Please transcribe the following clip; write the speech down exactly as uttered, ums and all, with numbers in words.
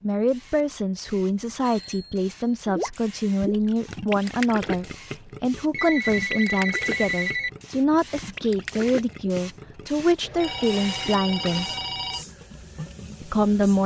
Married persons who in society place themselves continually near one another and who converse and dance together do not escape the ridicule to which their feelings blind them. Become the more